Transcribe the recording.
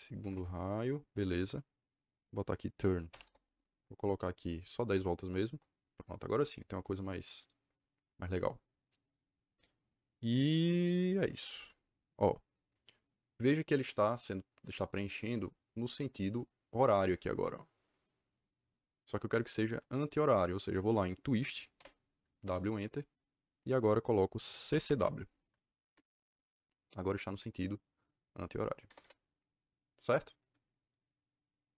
Segundo raio, beleza. Vou botar aqui turn. Vou colocar aqui só 10 voltas mesmo. Pronto, agora sim, tem uma coisa mais legal. E é isso. Ó, veja que ele está preenchendo no sentido horário aqui agora. Ó. Só que eu quero que seja anti-horário, ou seja, eu vou lá em twist, W enter, e agora coloco CCW. Agora está no sentido anti-horário. Certo?